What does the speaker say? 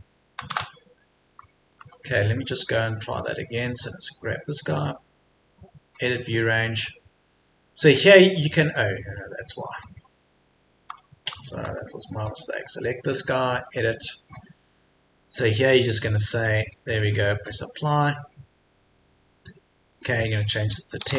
Okay, let me just go and try that again. So let's grab this guy, edit view range. So here you can, that's why. So that was my mistake. Select this guy, edit. So here you're just going to say, there we go, press apply. Okay, you're going to change this to